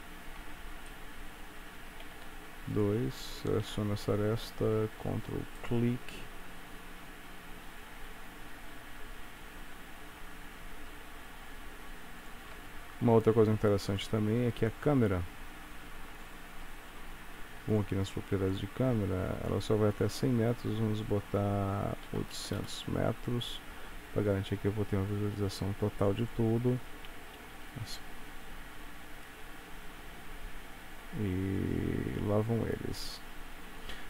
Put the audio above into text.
2, seleciono essa aresta, Ctrl clique, uma outra coisa interessante também é que a câmera, aqui nas propriedades de câmera, ela só vai até 100 metros, vamos botar 800 metros, para garantir que eu vou ter uma visualização total de tudo. E lá vão eles.